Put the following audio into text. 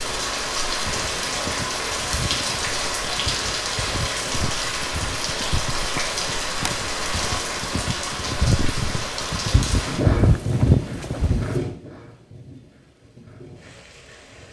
(no speech)